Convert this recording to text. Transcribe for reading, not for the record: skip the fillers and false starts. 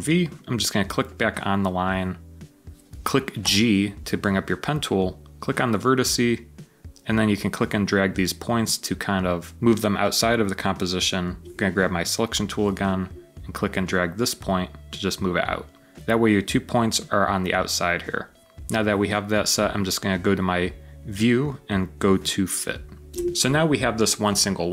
V, I'm just gonna click back on the line, click G to bring up your pen tool, click on the vertice, and then you can click and drag these points to kind of move them outside of the composition. I'm gonna grab my selection tool again and click and drag this point to just move it out. That way your 2 points are on the outside here. Now that we have that set, I'm just gonna go to my view and go to fit. So now we have this one single